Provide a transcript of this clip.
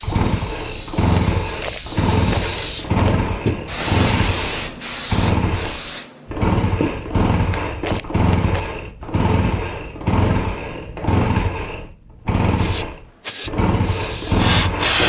(no speech)